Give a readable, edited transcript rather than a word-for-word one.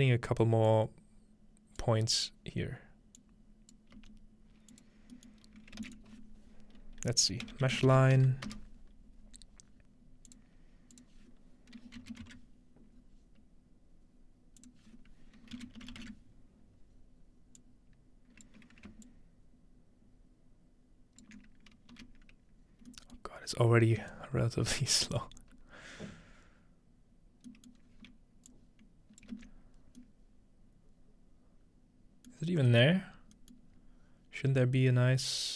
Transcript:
a couple more points here. Let's see, mesh line. Oh God, it's already relatively slow. Is it even there? Shouldn't there be a nice